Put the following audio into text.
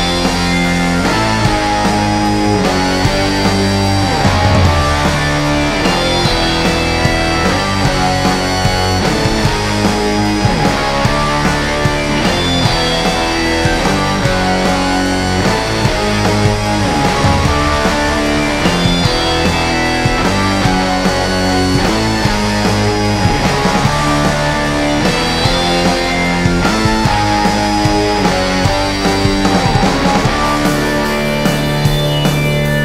(no speech)